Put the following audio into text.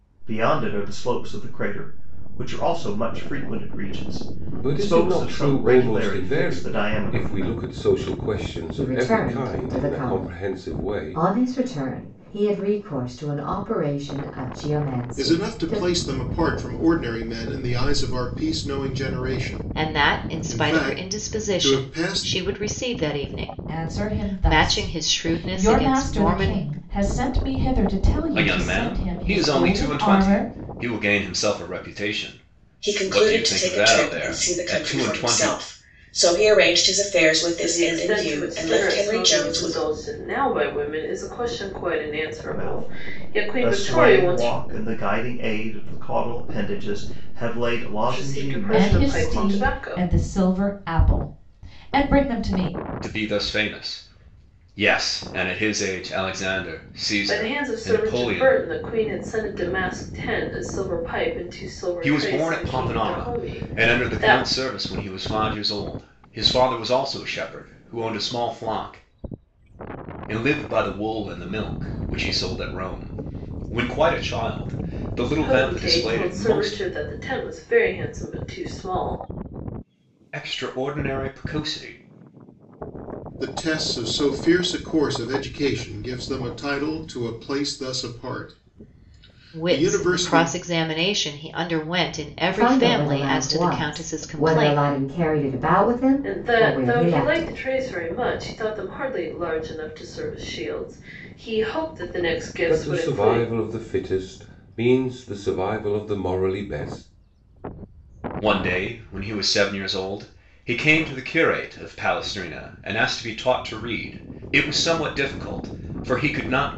Beyond it are the slopes of the crater, which are also much frequented regions. But is it not true almost invariably, if we look at social questions of every kind in a comprehensive way? On his return, he had recourse to an operation at geomancy. Is enough to place them apart from ordinary men in the eyes of our peace-knowing generation. And that, in spite of her indisposition, she would receive that evening. Answer him thus. Matching his shrewdness against Norman. Your master, the king, has sent me hither to tell you. A young man? He is only 2 and 20. He will gain himself a reputation. He concluded to take a trip and see the country for himself. So he arranged his affairs with this end in view and left Henry Jones with those now by women is a question quite unanswerable. Yet Queen Victoria wants walk and the guiding aid of the caudal appendages have laid lozenging and his steed and the silver apple, and bring them to me. To be thus famous. Yes, and at his age, Alexander, Caesar, by the hands of Sir Richard Burton, the Queen had sent a damask tent, a silver pipe, and 2 silver trays. He was born at Pomponara, and entered the Count's service when he was 5 years old. His father was also a shepherd, who owned a small flock, and lived by the wool and the milk, which he sold at Rome. When quite a child, the little vamp displayed it Sir Richard that the tent was very handsome but too small. Extraordinary precocity. The tests of so fierce a course of education gives them a title to a place thus apart. Wits, cross-examination he underwent in every family as to the Countess's complaint. Whether Aladdin carried it about with him, and that, though he liked the trays very much, he thought them hardly large enough to serve as shields. He hoped that the next gifts would include... The survival of the fittest means the survival of the morally best. One day, when he was 7 years old, he came to the curate of Palestrina and asked to be taught to read. It was somewhat difficult, for he could not